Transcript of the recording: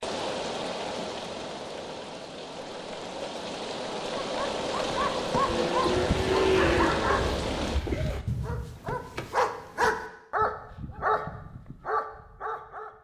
(no speech)